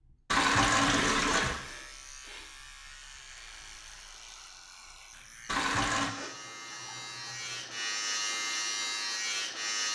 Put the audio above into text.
(no speech)